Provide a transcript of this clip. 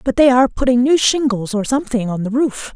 but they are putting new shingles or something on the roof.